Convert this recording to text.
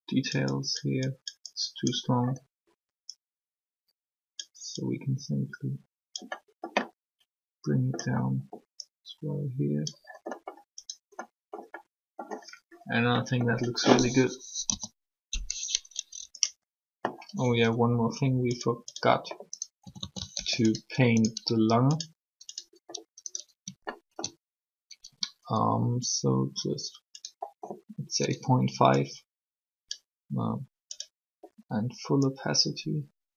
details here. It's too strong. So we can simply bring it down as well here. And I think that looks really good. Oh yeah, one more thing, we forgot to paint the lung. So just let's say 0.5 and full opacity.